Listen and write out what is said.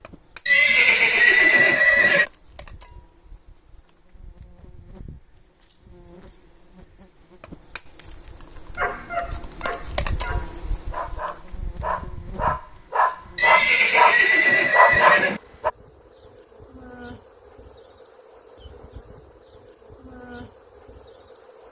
(no speech)